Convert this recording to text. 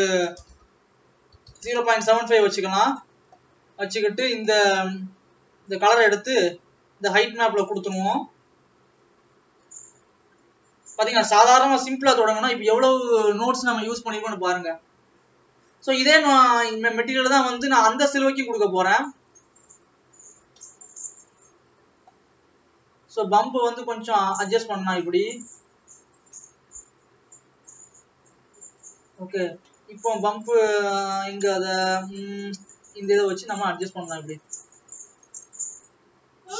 0.75 வச்சுக்கலாம். வச்சுக்கிட்டு இந்த கலரை எடுத்து இந்த ஹைட் மேப்ல கொடுத்துருவோம். பாத்தீங்கன்னா சாதாரணமா சிம்பிளா தொடங்கணும். இப்போ எவ்வளவு நோட்ஸ் நம்ம யூஸ் பண்ணிருக்கோம்னு பாருங்க. ஸோ இதே மெட்டீரியல் தான் வந்து நான் அந்த சிலுவைக்கு கொடுக்க போறேன். ஸோ பம்ப் வந்து கொஞ்சம் அட்ஜஸ்ட் பண்ணலாம் இப்படி. ஓகே, இப்போ பம்ப் இங்க அத இந்த இதை வச்சு நம்ம அட்ஜஸ்ட் பண்ணலாம் இப்படி.